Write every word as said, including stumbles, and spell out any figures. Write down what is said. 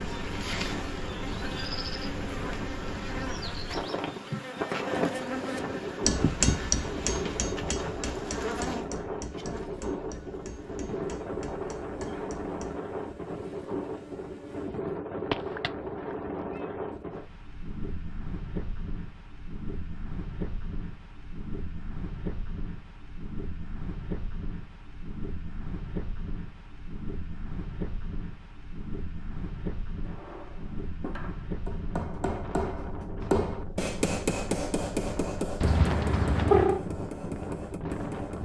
(no speech)